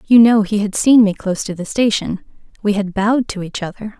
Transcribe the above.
You know he had seen me close to the station. We had bowed to each other.